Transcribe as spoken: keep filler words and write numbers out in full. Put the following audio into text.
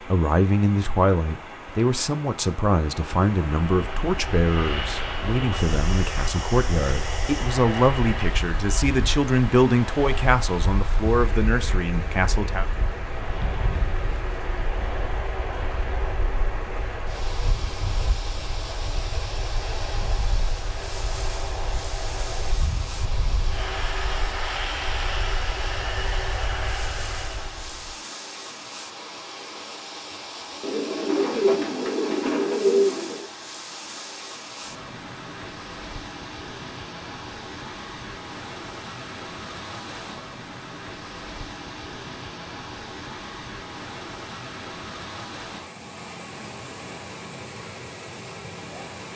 Arriving in the twilight, they were somewhat surprised to find a number of torchbearers waiting for them in the castle courtyard. It was a lovely picture to see the children building toy castles on the floor of the nursery in the castle tower.